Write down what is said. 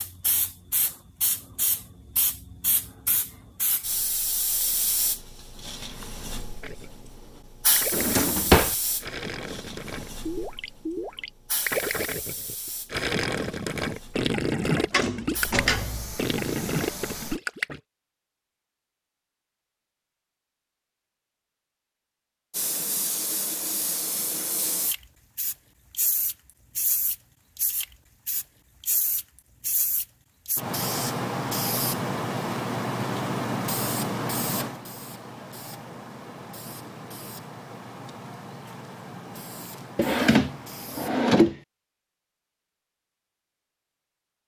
(no speech)